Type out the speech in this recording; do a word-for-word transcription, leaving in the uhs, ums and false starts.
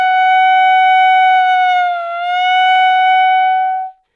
(no speech)